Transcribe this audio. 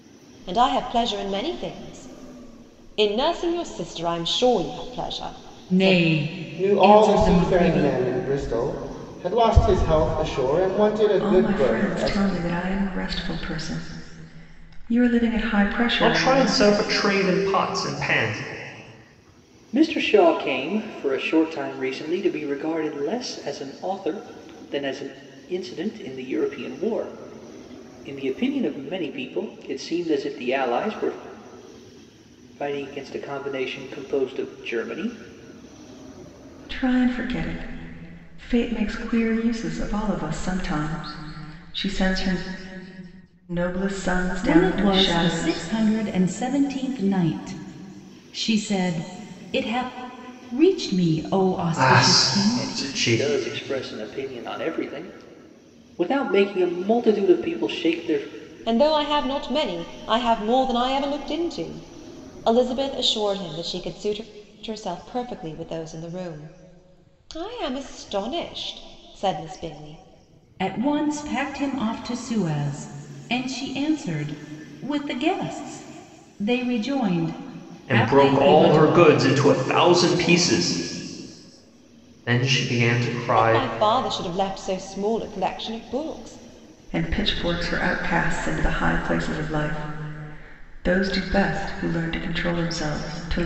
"And I have pleasure in many things." "In nursing your sister I am sure you have pleasure." "Nay, knew all the seafaring men in Bristol, had lost his health ashore and wanted a good berth." All my friends tell me that I am a restful person. You are living at high pressure. I'll try and set up a trade in pots and pans. Mr. Shaw came, for a short time recently, to be regarded less as an author than as an incident in the European war. In the opinion of many people, it seemed as if the Allies were fighting against a combination composed of Germany. Try and forget it. Fate makes queer uses of all of us sometimes. She sends her noblest sons down into the shadows. When it was the 617th night, she said, "It hath reached me, O auspicious king." And she does express an opinion on everything, without making a multitude of people shake their... "And though I have not many, I have more than I ever looked into." Elizabeth assured him that she could suit herself perfectly with those in the room. "I am astonished," said Miss Bingley. "At once packed him off to Suez, and she answered, 'With the guests.' They rejoined, and broke all her goods into 1,000 pieces. Then she began to cry. My father should have left so small a collection of books." "And pitchforks for outcasts into the high places of life. Those do best who learn to control themselves, to